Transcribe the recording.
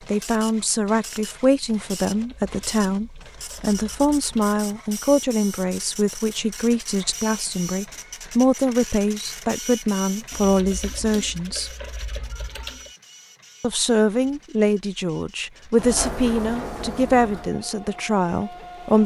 They found Sir Ratcliffe waiting for them at the town, and the fond smile and cordial embrace with which he greeted Glastonbury more than repaid that good man for all his exertions. Of serving Lady George with a subpoena to give evidence at the trial on